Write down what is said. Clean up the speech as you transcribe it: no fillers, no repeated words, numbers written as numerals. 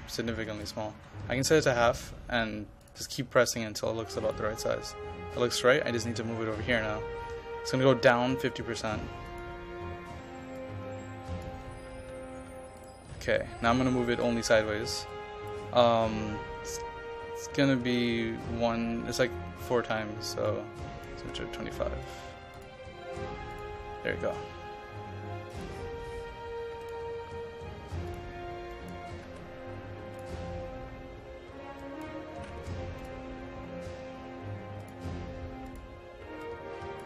significantly small. I can set it to half and just keep pressing until it looks about the right size. It looks right, I just need to move it over here now. It's going to go down 50%. Okay, now I'm going to move it only sideways. It's going to be it's like 4 times, so it's 25. There you go.